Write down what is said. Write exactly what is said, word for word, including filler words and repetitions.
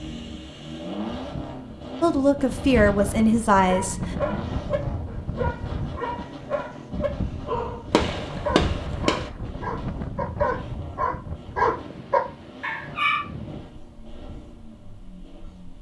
The look of fear was in his eyes.